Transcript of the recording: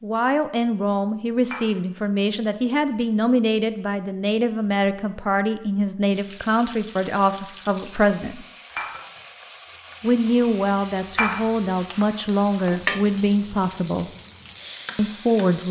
While in Rome, he received information that he had been nominated by the Native American Party in his native country for the office of president. We knew well that to hold out much longer would be impossible. Forward